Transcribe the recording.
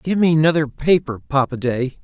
Give me another paper, Papa Day.